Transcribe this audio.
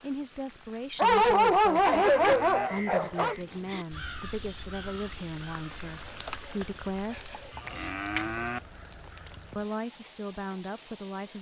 In his desperation, Joey closed up. "I'm gonna be a big man, the biggest that ever lived here in Winesburg," he declared. "But life is still bound up with the life of